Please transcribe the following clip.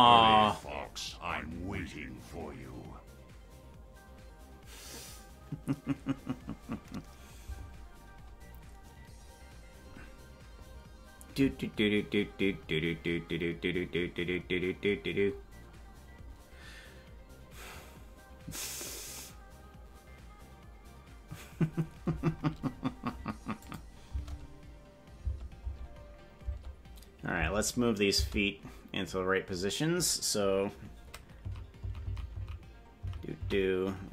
Hurry, Fox. I'm waiting for you. Alright, let's move these feet into the right positions. So, we're